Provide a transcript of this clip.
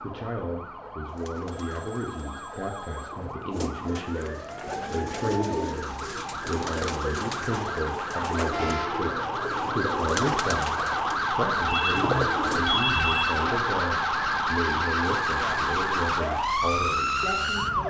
The child was one of the Aborigines baptized by the English missionaries and trained in our religious principles of the Methodist Church. His family tribe practically baptizing the child of God named Melissa, little Reverend, already.